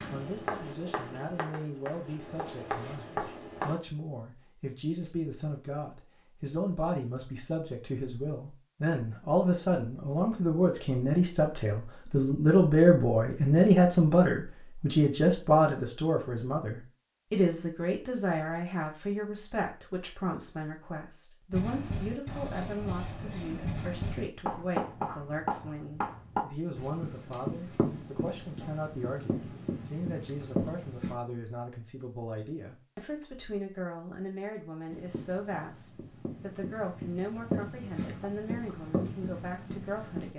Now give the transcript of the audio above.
On this supposition matter may well be subject to mind. Much more, if Jesus be the Son of God, his own body must be subject to his will. Then, all of a sudden, along through the woods came Neddie Stubtail, the little bear boy, and Neddie had some butter, which he had just bought at the store for his mother. "It is the great desire I have for your respect which prompts my request. The once beautiful ebon locks of youth are streaked with white like a lark's wing." If he was one with the Father, the question cannot be argued, seeing that Jesus apart from the Father is not a conceivable idea. The difference between a girl and a married woman is so vast that the girl can no more comprehend it than the married woman can go back to girlhood again.